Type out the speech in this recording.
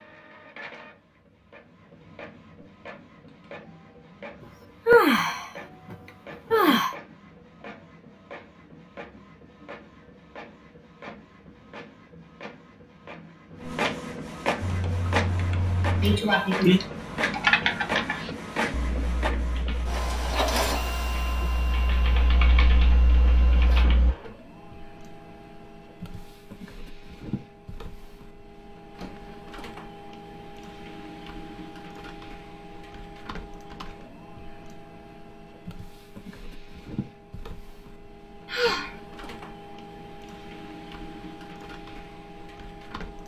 (no speech)